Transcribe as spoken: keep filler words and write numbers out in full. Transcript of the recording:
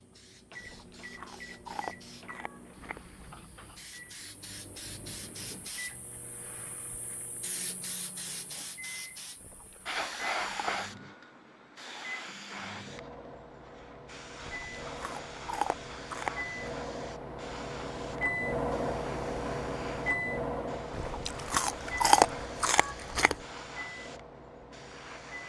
(no speech)